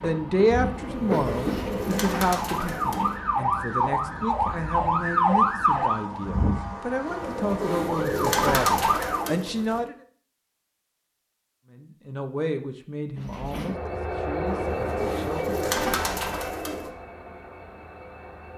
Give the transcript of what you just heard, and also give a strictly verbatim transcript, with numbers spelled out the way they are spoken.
Then day after tomorrow, we can have the picnic. And for the next week, I have a magnificent idea. But I want to talk it over with your father. And she nodded in a way which made him almost as curious as the children.